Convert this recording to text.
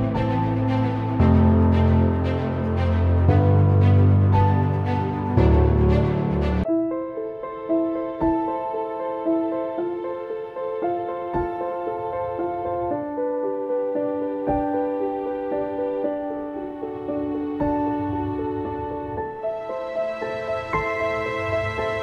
(no speech)